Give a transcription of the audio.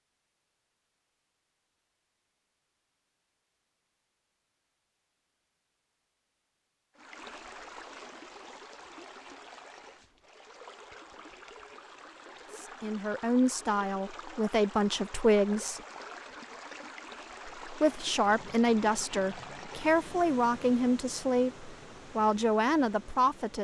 in her own style with a bunch of twigs. With Sharp in a duster, carefully rocking him to sleep, while Joanna the prophetess